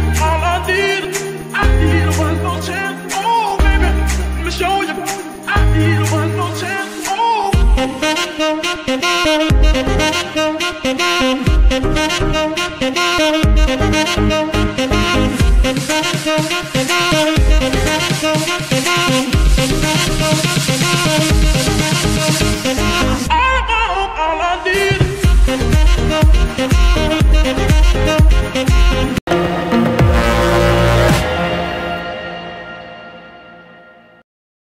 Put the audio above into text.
All I need one more chance. Oh, baby, let me show you. I need one more chance. Oh. All I need.